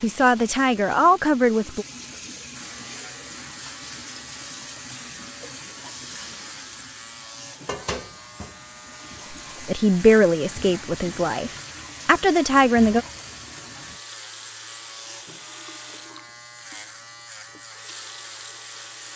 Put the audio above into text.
He saw the tiger all covered with blood. But he barely escaped with his life. After the tiger and the goat